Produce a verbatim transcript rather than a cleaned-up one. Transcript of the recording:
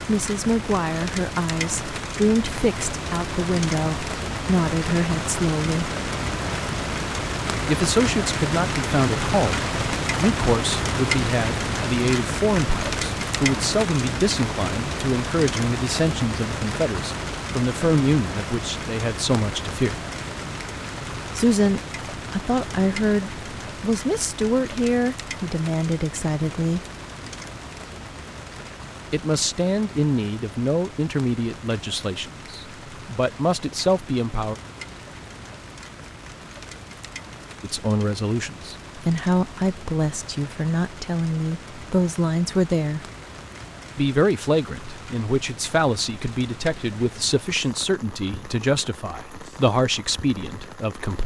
Missus McGuire, her eyes gleamed fixed out the window, nodded her head slowly. If associates could not be found at home, recourse would be had to the aid of foreign powers, who would seldom be disinclined to encouraging the dissensions of the Confederacy from the firm union of which they had so much to fear. Susan, I thought I heard... Was Miss Stewart here? He demanded excitedly. It must stand in need of no intermediate legislations, but must itself be empowered its own resolutions. And how I blessed you for not telling me those lines were there. Be very flagrant, in which its fallacy could be detected with sufficient certainty to justify the harsh expedient of complaint.